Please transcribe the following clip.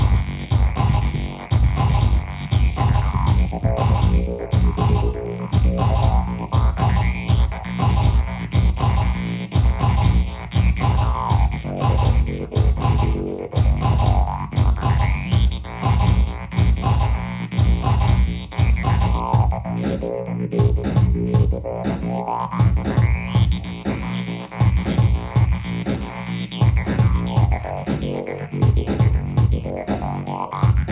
(no speech)